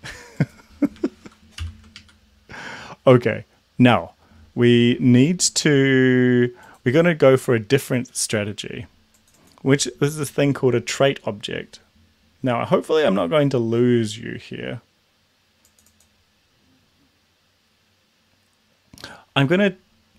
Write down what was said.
Okay, now we're going to go for a different strategy, which is this thing called a trait object. Now, hopefully I'm not going to lose you here. I'm going to